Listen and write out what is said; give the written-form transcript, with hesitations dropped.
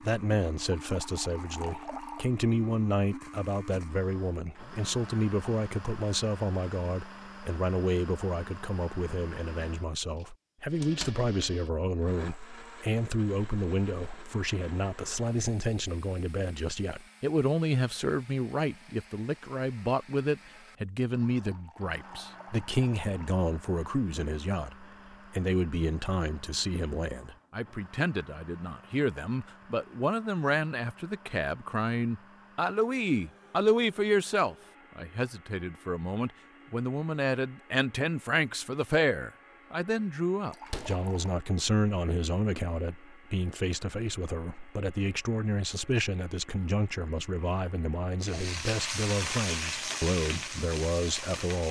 "That man," said Festa savagely, "came to me one night about that very woman, insulted me before I could put myself on my guard, and ran away before I could come up with him and avenge myself." Having reached the privacy of her own room, Anne threw open the window, for she had not the slightest intention of going to bed just yet. "It would only have served me right if the liquor I bought with it had given me the gripes." The king had gone for a cruise in his yacht, and they would be in time to see him land. I pretended I did not hear them, but one of them ran after the cab, crying, "A louis for yourself." I hesitated for a moment, when the woman added, "and 10 francs for the fare." I then drew up. John was not concerned on his own account at being face-to-face with her, but at the extraordinary suspicion that this conjuncture must revive in the minds of his best beloved friends. Alone, there was, after all,